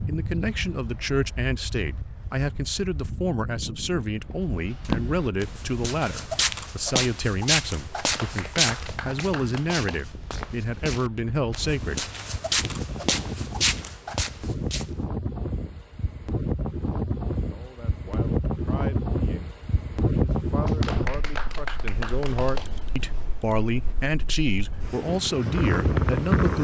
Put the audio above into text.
In the connection of the church and state, I have considered the former as subservient only and relative to the latter, a salutary maxim, if in fact, as well as in narrative, it had ever been held sacred. With all that wild pride of being, which his father had hardly crushed in his own heart, wheat, barley, and cheese were all so dear that none but the